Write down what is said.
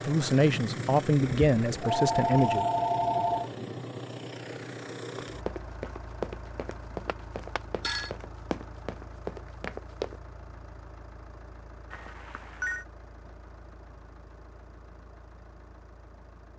Hallucinations often begin as persistent images.